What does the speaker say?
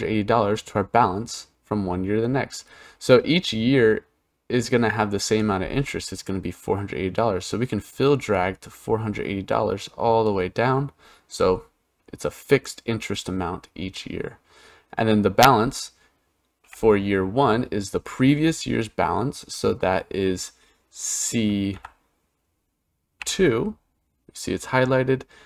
$80 to our balance from one year to the next. So each year is going to have the same amount of interest. It's going to be $480. So we can fill drag to $480 all the way down. So it's a fixed interest amount each year. And then the balance for year one is the previous year's balance. So that is C2. See, it's highlighted.